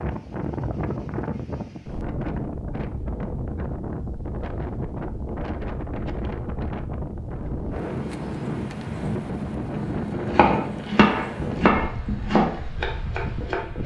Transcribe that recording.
(no speech)